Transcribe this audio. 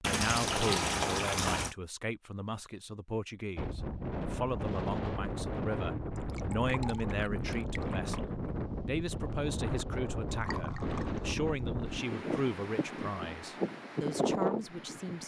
Now pulled with all their might to escape from the muskets of the Portuguese, and followed them along the banks of the river, annoying them in their retreat to the vessel. Davis proposed to his crew to attack her, assuring them that she would prove a rich prize. Those charms which seemed